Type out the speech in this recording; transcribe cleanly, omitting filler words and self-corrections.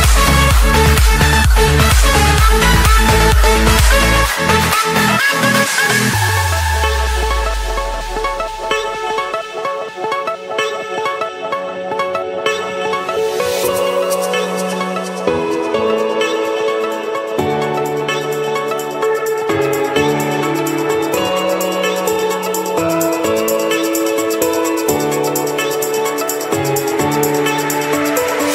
(no speech)